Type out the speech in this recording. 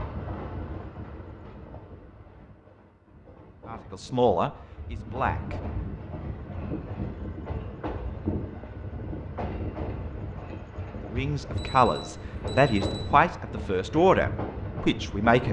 Particle smaller is black. Rings of colours, that is the white of the first order, which we make